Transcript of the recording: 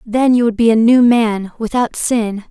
Then you would be a new man without sin.